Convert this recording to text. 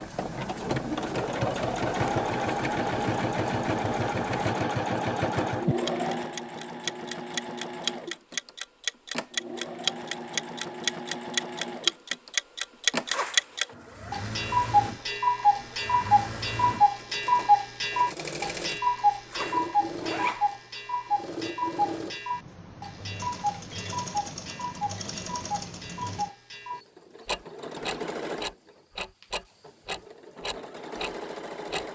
(no speech)